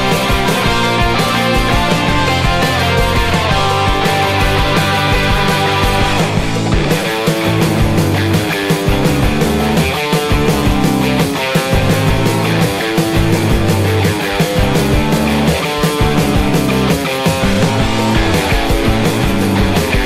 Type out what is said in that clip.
(no speech)